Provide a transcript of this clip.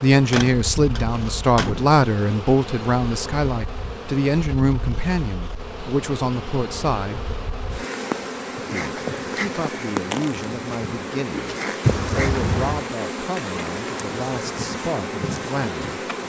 The engineer slid down the starboard ladder and bolted round the skylight to the engine room companion, which was on the port side. Keep up the illusion of my beginning, as they will rob that common light of the last spark of its glamour.